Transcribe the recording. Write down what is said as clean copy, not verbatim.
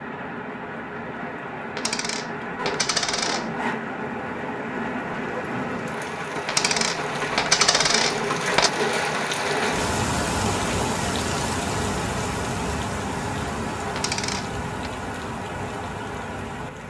(no speech)